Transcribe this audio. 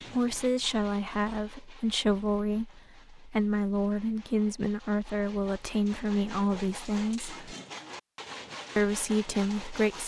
Horses shall I have, and chivalry, and my lord and kinsman Arthur will obtain for me all these things. I received him with great